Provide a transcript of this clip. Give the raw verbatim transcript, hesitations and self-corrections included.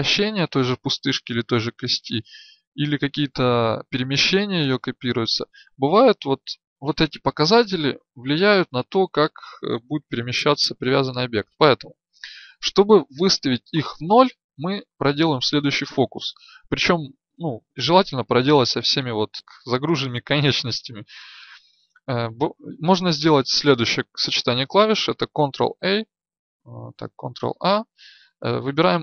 вращения той же пустышки или той же кости, или какие-то перемещения ее копируются, бывают вот, вот эти показатели влияют на то, как будет перемещаться привязанный объект. Поэтому, чтобы выставить их в ноль, мы проделаем следующий фокус. Причем, ну, желательно проделать со всеми вот загруженными конечностями. Можно сделать следующее сочетание клавиш. Это контрол А. Так, контрол А. Выбираем